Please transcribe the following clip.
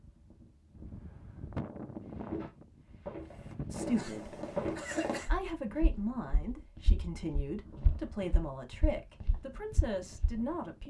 Stupid. I have a great mind, she continued, to play them all a trick. The princess did not appear.